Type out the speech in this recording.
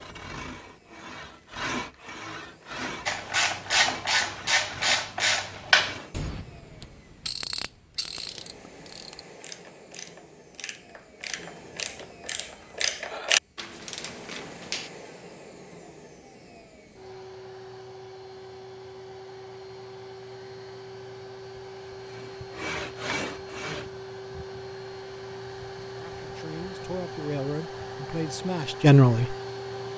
Trains tore up the railroad and played smash generally.